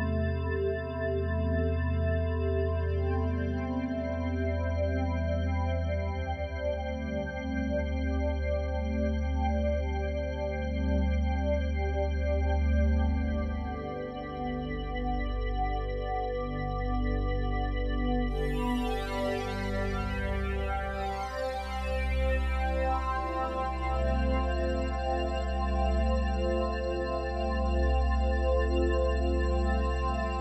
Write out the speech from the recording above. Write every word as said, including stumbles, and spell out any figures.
(no speech)